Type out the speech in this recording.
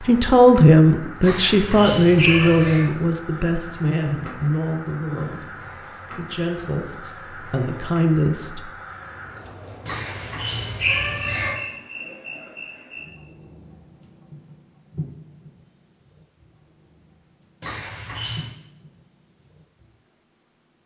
She told him that she thought Ranger William was the best man in all the world, the gentlest and the kindest.